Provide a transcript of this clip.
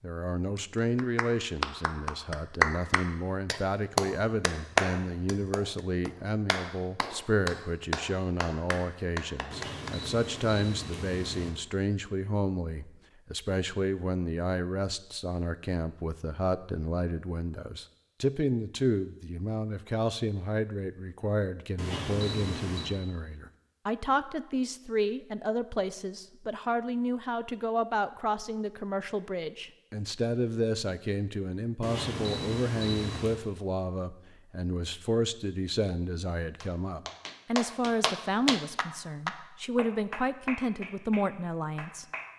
There are no strained relations in this hut, and nothing more emphatically evident than the universally amiable spirit which is shown on all occasions. At such times the bay seems strangely homely, especially when the eye rests on our camp with the hut and lighted windows. Tipping the tube, the amount of calcium hydrate required can be poured into the generator. I talked at these 3 and other places, but hardly knew how to go about crossing the commercial bridge. Instead of this, I came to an impossible overhanging cliff of lava and was forced to descend as I had come up. And as far as the family was concerned, she would have been quite contented with the Morton alliance.